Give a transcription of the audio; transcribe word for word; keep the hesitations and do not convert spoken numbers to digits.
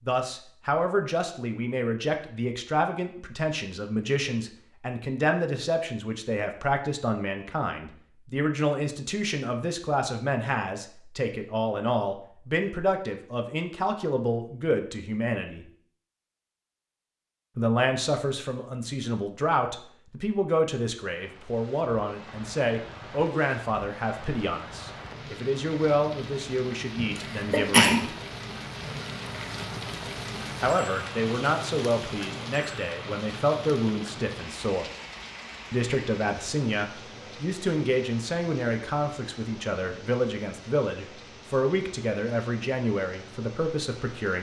Thus, however justly we may reject the extravagant pretensions of magicians and condemn the deceptions which they have practiced on mankind, the original institution of this class of men has, take it all in all, been productive of incalculable good to humanity. When the land suffers from unseasonable drought, the people go to this grave, pour water on it, and say, "O grandfather, have pity on us. If it is your will that this year we should eat, then give rain." However, they were not so well pleased next day when they felt their wounds stiff and sore. The district of Abyssinia used to engage in sanguinary conflicts with each other, village against village, for a week together every January for the purpose of procuring